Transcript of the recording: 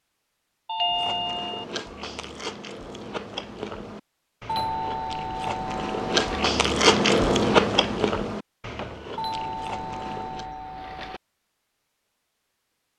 (no speech)